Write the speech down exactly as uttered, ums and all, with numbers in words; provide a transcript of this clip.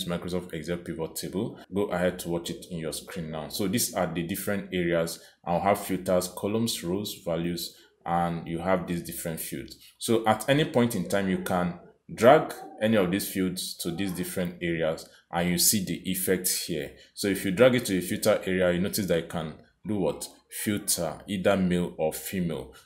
Microsoft Excel pivot table. Go ahead to watch it in your screen now. So these are the different areas. I'll have filters, columns, rows, values, and you have these different fields. So at any point in time, you can drag any of these fields to these different areas and you see the effects here. So if you drag it to a filter area, you notice that you can do what? Filter either male or female.